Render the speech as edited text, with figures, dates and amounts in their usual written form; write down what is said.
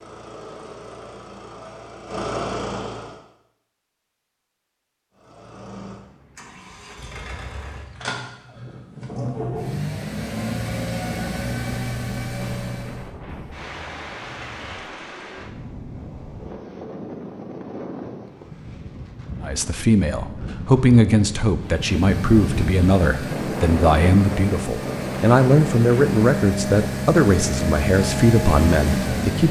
The female, hoping against hope that she might prove to be another than Diane the Beautiful. And I learned from their written records that other races of Mahars feed upon men. They keep